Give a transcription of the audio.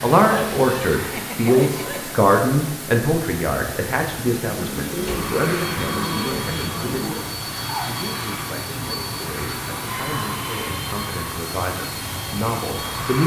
A large orchard, fields, garden, and poultry yard attached to the establishment. Novel.